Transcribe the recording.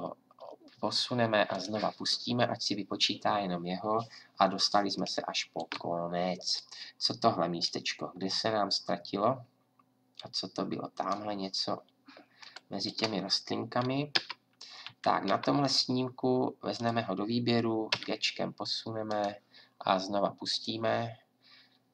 posuneme a znova pustíme, ať si vypočítá jenom jeho a dostali jsme se až po konec. Co tohle místečko? Kde se nám ztratilo? A co to bylo? Tamhle něco mezi těmi rostlinkami. Tak, na tomhle snímku vezmeme ho do výběru, gečkem posuneme a znova pustíme.